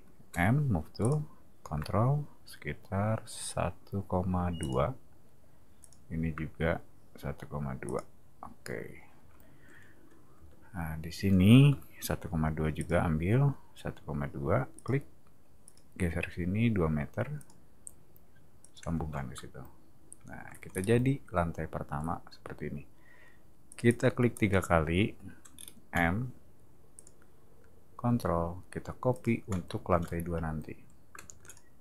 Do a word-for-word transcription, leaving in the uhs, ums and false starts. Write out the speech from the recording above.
M move to control sekitar satu koma dua, ini juga satu koma dua. Oke. Nah, di sini satu koma dua juga ambil satu koma dua, klik, geser sini dua meter, sambungkan ke situ. Nah, kita jadi lantai pertama seperti ini. Kita klik tiga kali M, Ctrl, kita copy untuk lantai dua nanti.